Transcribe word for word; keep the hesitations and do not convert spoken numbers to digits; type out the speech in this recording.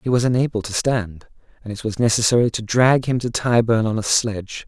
He was unable to stand, and it was necessary to drag him to Tyburn on a sledge,